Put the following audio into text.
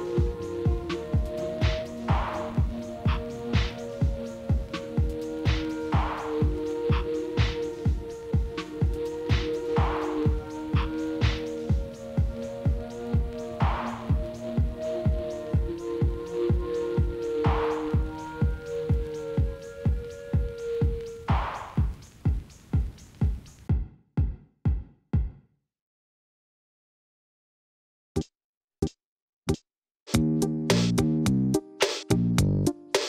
(no speech)